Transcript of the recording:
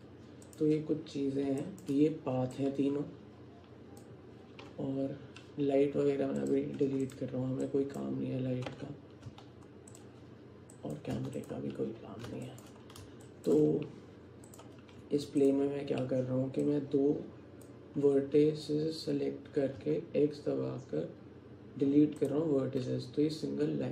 तो ये कुछ चीज़ें हैं, ये पाथ हैं तीनों, और लाइट वगैरह मैं अभी डिलीट कर रहा हूँ, हमें कोई काम नहीं है लाइट का, और कैमरे का भी कोई काम नहीं है। तो इस प्लेन में मैं क्या कर रहा हूँ कि मैं 2 वर्टिसेस सेलेक्ट करके X दबाकर डिलीट कर रहा हूँ वर्टिसेस, तो ये सिंगल लाइन